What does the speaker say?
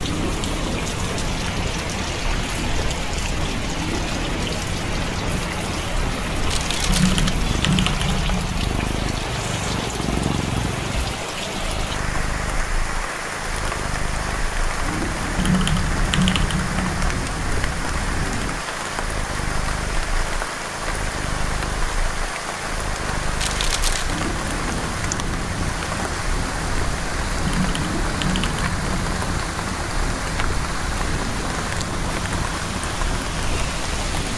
(no speech)